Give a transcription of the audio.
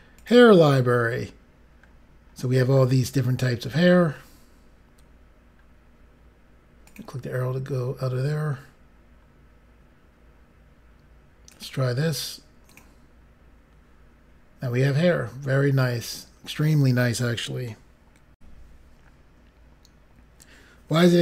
Hair library. So we have all these different types of hair. Click the arrow to go out of there. Let's try this. Now we have hair. Very nice. Extremely nice, actually. Why is it